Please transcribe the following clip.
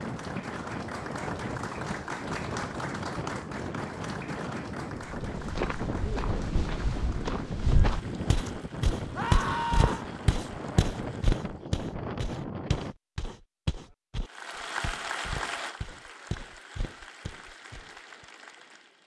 (no speech)